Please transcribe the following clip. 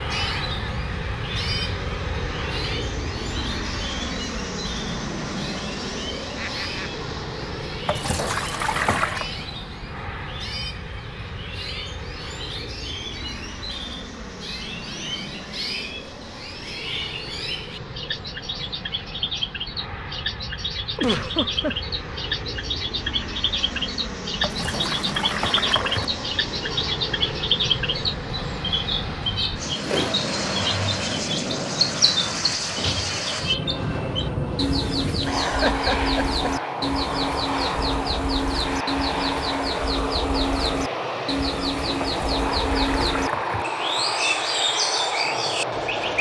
(no speech)